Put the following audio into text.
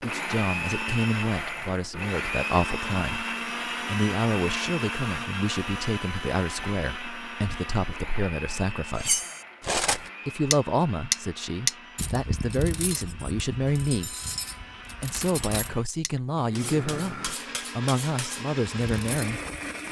each dawn as it came and went brought us nearer to that awful time, and the hour was surely coming when we should be taken to the outer square, and to the top of the pyramid of sacrifice. "If you love Alma," said she, "that is the very reason why you should marry me. And so by our Kosekin law you give her up. Among us, lovers never marry.